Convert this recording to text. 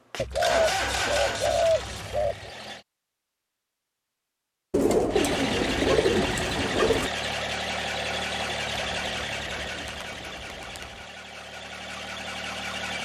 (no speech)